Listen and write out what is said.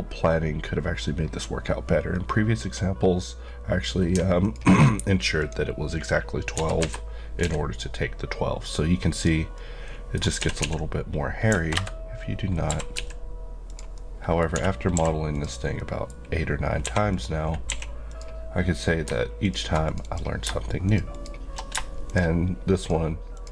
planning could have actually made this work out better. In previous examples, I actually ensured that it was exactly 12 in order to take the 12. So you can see it just gets a little bit more hairy if you do not. However, after modeling this thing about 8 or 9 times now, I could say that each time I learned something new. And this one